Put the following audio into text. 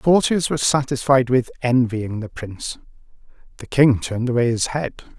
Porteous was satisfied with envying the prince. The king turned away his head,